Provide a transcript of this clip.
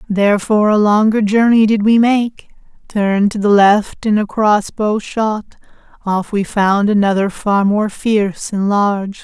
Therefore a longer journey did we make. Turned to the left in a crossbow shot. Off we found another far more fierce and large,